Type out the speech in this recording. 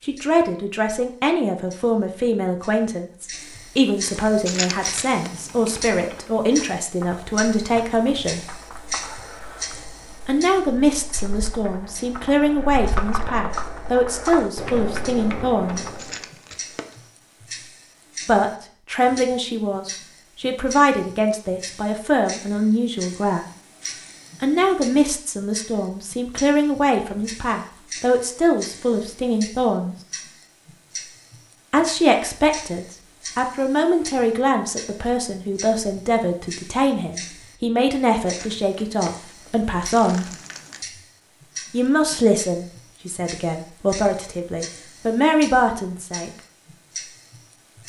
She dreaded addressing any of her former female acquaintance, even supposing they had sense or spirit or interest enough to undertake her mission. And now the mists and the storm seemed clearing away from his path, though it still was full of stinging thorns. But, trembling as she was, she had provided against this by a firm and unusual grasp. And now the mists and the storm seemed clearing away from his path, though it still was full of stinging thorns. As she expected, after a momentary glance at the person who thus endeavoured to detain him, he made an effort to shake it off and pass on. "You must listen," she said again, authoritatively, "for Mary Barton's sake."